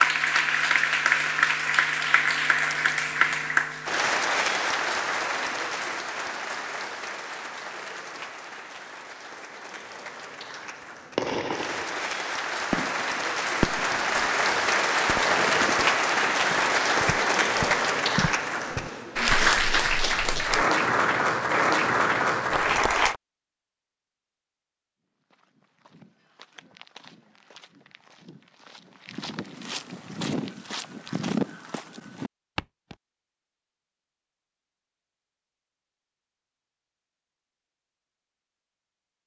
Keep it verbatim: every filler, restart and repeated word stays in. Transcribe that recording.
(no speech)